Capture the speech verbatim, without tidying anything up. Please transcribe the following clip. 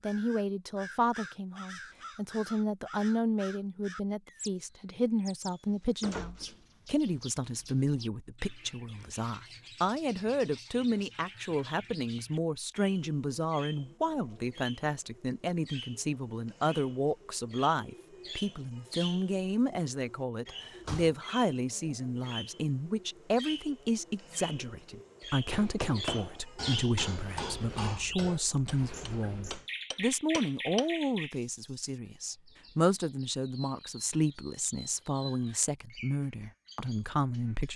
Then he waited till her father came home, and told him that the unknown maiden who had been at the feast had hidden herself in the pigeon house. Kennedy was not as familiar with the picture world as I. I had heard of too many actual happenings more strange and bizarre and wildly fantastic than anything conceivable in other walks of life. People in the film game, as they call it, live highly seasoned lives in which everything is exaggerated. I can't account for it. Intuition, perhaps, but I'm sure something's wrong. This morning, all the faces were serious. Most of them showed the marks of sleeplessness following the second murder. Not uncommon in picture